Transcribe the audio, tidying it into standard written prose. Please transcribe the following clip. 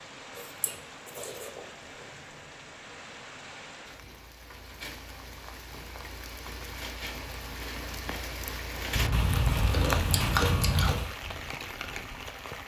(no speech)